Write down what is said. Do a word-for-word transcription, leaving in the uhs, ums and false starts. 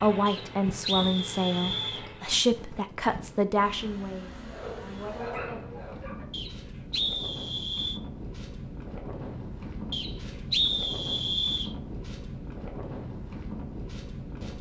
A white and swelling sail, a ship that cuts the dashing waves on weather's edge.